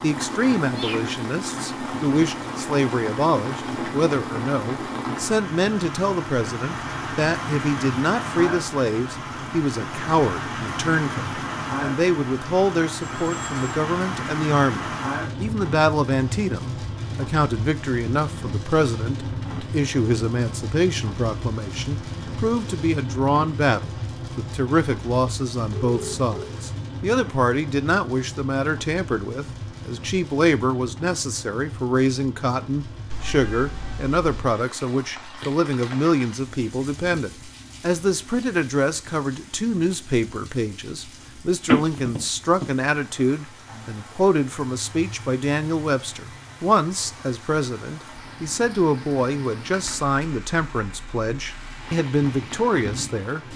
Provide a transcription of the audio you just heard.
The extreme abolitionists, who wished slavery abolished, whether or no, sent men to tell the president that if he did not free the slaves, he was a coward and a turncoat, and they would withhold their support from the government and the army. Even the Battle of Antietam accounted victory enough for the president to issue his Emancipation Proclamation, proved to be a drawn battle with terrific losses on both sides. The other party did not wish the matter tampered with, as cheap labor was necessary for raising cotton, sugar, and other products on which the living of millions of people depended. As this printed address covered 2 newspaper pages, Mr. Lincoln struck an attitude and quoted from a speech by Daniel Webster. Once, as president, he said to a boy who had just signed the Temperance Pledge he had been victorious there